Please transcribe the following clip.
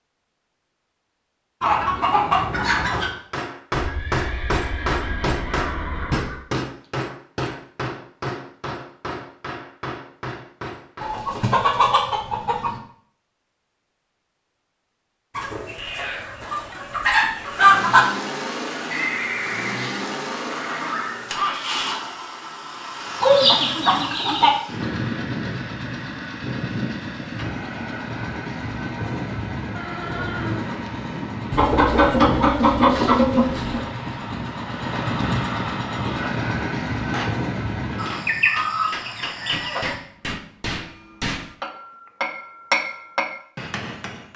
(no speech)